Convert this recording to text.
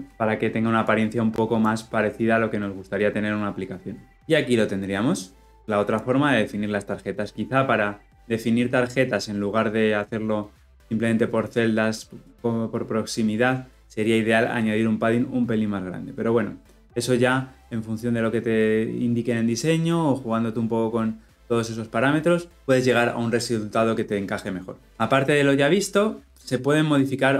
para que tenga una apariencia un poco más parecida a lo que nos gustaría tener en una aplicación. Y aquí lo tendríamos, la otra forma de definir las tarjetas. Quizá para definir tarjetas en lugar de hacerlo simplemente por celdas, por proximidad, sería ideal añadir un padding un pelín más grande. Pero bueno, eso ya en función de lo que te indiquen en diseño o jugándote un poco con todos esos parámetros, puedes llegar a un resultado que te encaje mejor. Aparte de lo ya visto, se pueden modificar